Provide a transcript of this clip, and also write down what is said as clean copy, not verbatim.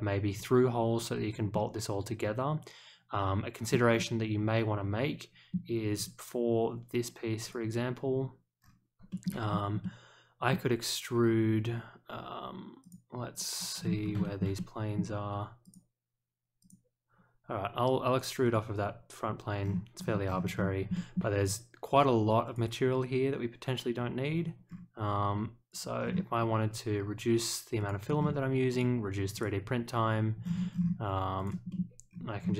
maybe through holes so that you can bolt this all together. A consideration that you may want to make is for this piece, for example, I could extrude, let's see where these planes are. All right, I'll extrude off of that front plane. It's fairly arbitrary, but there's quite a lot of material here that we potentially don't need. So if I wanted to reduce the amount of filament that I'm using, reduce 3D print time, I can